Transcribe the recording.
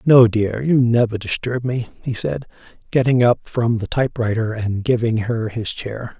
"No, dear, you never disturb me," he said, getting up from the typewriter and giving her his chair.